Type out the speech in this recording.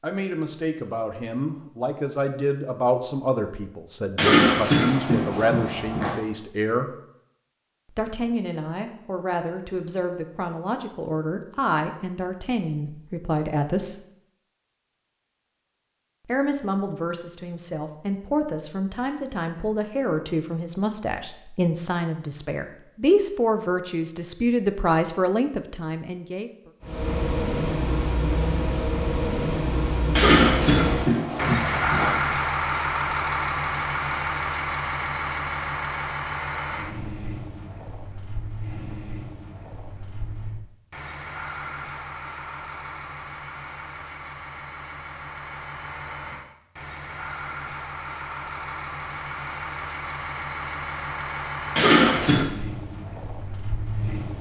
I made a mistake about him, like as I did about some other people, said Dame Puffins with a rather shamefaced air. D'Artagnan and I, or rather, to observe the chronological order, I and D'Artagnan, replied Athos. Aramis mumbled verses to himself, and Porthos from time to time pulled a hair or two from his moustache, in sign of despair. These four virtues disputed the prize for a length of time, and gave